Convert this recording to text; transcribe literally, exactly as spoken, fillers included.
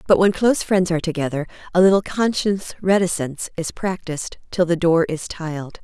But when close friends are together, a little conscious reticence is practiced till the door is tiled.